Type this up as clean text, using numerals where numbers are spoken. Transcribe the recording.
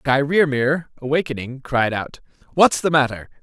Skrymir, awakening, cried out, "What's the matter?